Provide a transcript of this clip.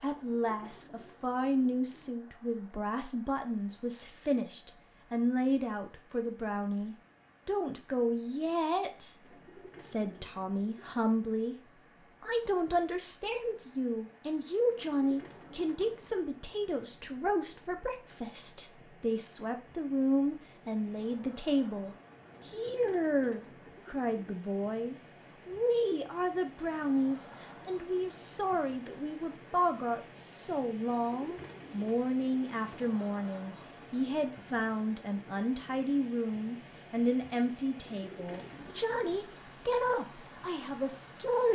At last a fine new suit with brass buttons was finished and laid out for the brownie. "Don't go yet," said Tommy humbly. "I don't understand you, and you, Johnny, can dig some potatoes to roast for breakfast." They swept the room and laid the table. "Here!" cried the boys. "We are the brownies, and we are sorry that we were boggarts so long." Morning after morning, he had found an untidy room and an empty table. "Johnny, get up! I have a story